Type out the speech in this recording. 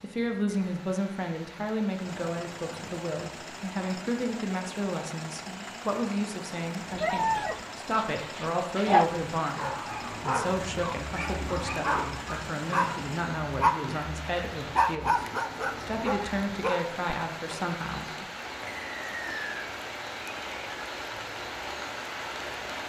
The fear of losing his bosom friend entirely made him go at his books with a will, and having proved that he could master the lessons, what was the use of saying, I can't? Stop it, or I'll throw you over the barn. And so shook and hustled poor Stuffy, but for a minute he did not know whether he was on his head or his heels. Stuffy determined to get a cry out of her somehow.